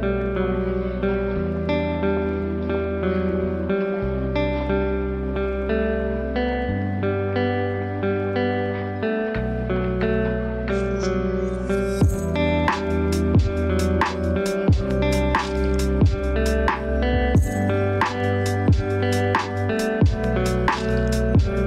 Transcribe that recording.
(no speech)